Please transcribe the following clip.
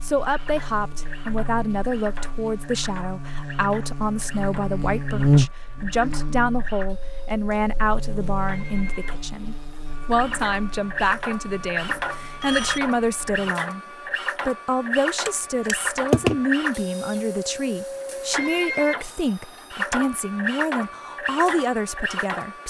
So up they hopped, and without another look towards the shadow, out on the snow by the white birch, jumped down the hole, and ran out of the barn into the kitchen. Wild Thyme jumped back into the dance, and the Tree Mother stood alone. But although she stood as still as a moonbeam under the tree, she made Eric think of dancing more than all the others put together.